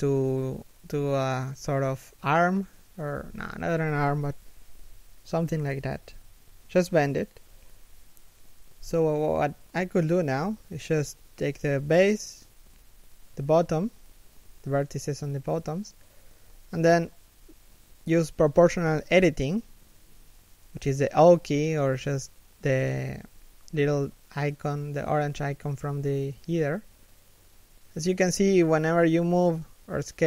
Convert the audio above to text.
to a sort of arm, or not an arm, but something like that. Just bend it. So what I could do now is just take the base, the bottom, the vertices on the bottoms, and then use proportional editing, which is the O key, or just the little icon, the orange icon from the header. As you can see, whenever you move or scale